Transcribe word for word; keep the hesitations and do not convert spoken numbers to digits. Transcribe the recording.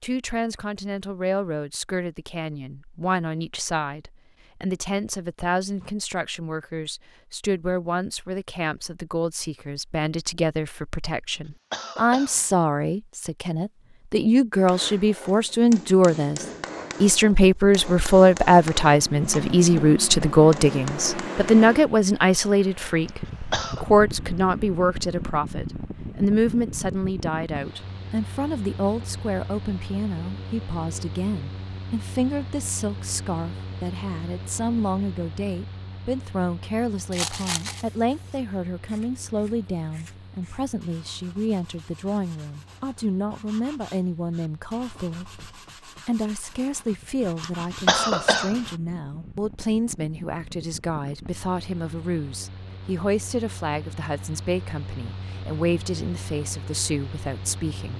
Two transcontinental railroads skirted the canyon, one on each side, and the tents of a thousand construction workers stood where once were the camps of the gold seekers banded together for protection. "I'm sorry," said Kenneth, "that you girls should be forced to endure this." Eastern papers were full of advertisements of easy routes to the gold diggings. But the Nugget was an isolated freak. Quartz could not be worked at a profit, and the movement suddenly died out. In front of the old square open piano, he paused again and fingered the silk scarf that had, at some long ago date, been thrown carelessly upon it. At length they heard her coming slowly down, and presently she re-entered the drawing room. "I do not remember anyone named Caulfield, and I scarcely feel that I can see a stranger now." Old plainsman who acted as guide bethought him of a ruse. He hoisted a flag of the Hudson's Bay Company and waved it in the face of the Sioux without speaking.